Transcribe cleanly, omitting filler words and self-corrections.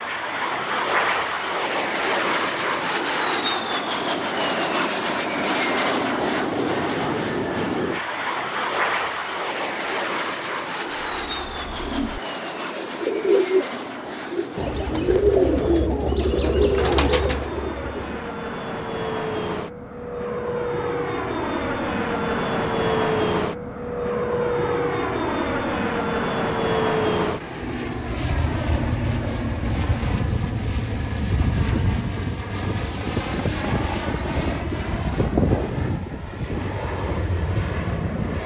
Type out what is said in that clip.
(no speech)